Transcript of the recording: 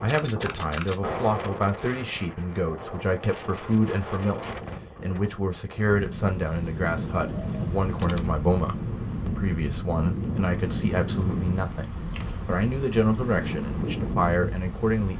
I happened at the time to have a flock of about 30 sheep and goats, which I kept for food and for milk, and which were secured at sundown in a grass hut at one corner of my boma. The previous one, and I could see absolutely nothing. But I knew the general direction in which to fire, and accordingly